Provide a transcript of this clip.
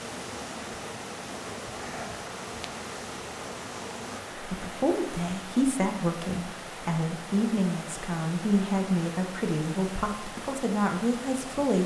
But the whole day he sat working, and when evening was come, he had made a pretty little pot. People did not realize fully